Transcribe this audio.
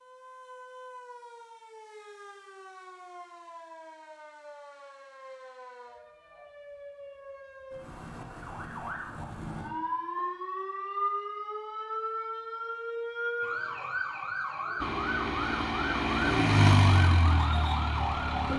(no speech)